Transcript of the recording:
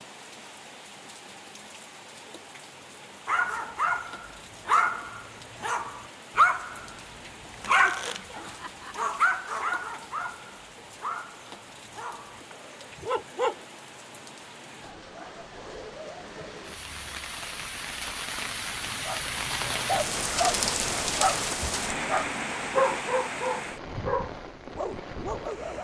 (no speech)